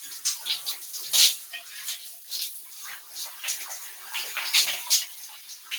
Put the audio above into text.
(no speech)